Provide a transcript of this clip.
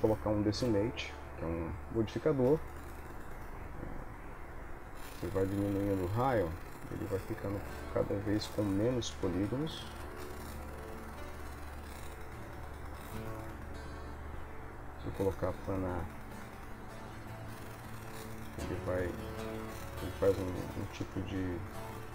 colocar um decimate, que é um modificador. Você vai diminuindo o raio, ele vai ficando cada vez com menos polígonos. Se eu colocar planar, ele faz um tipo de